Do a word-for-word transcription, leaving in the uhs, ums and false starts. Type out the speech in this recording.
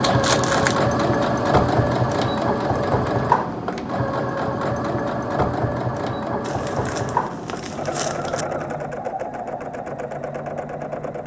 (no speech)